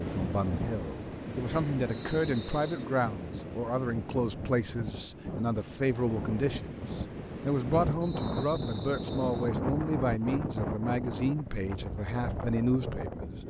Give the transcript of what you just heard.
from Bun Hill. It was something that occurred in private grounds or other enclosed places and under favorable conditions. It was brought home to Grubb and Bert Smallways only by means of the magazine page of the halfpenny newspapers,